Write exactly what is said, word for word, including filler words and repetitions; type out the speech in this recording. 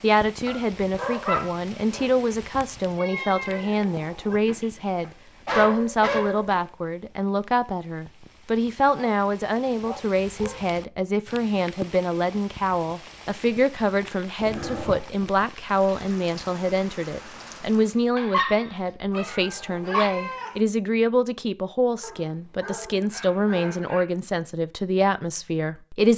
The attitude had been a frequent one, and Tito was accustomed, when he felt her hand there, to raise his head, throw himself a little backward, and look up at her; but he felt now as unable to raise his head as if her hand had been a leaden cowl. A figure covered from head to foot in black cowl and mantle had entered it, and was kneeling with bent head and with face turned away. It is agreeable to keep a whole skin, but the skin still remains an organ sensitive to the atmosphere. It is